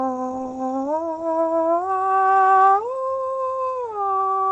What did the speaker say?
(no speech)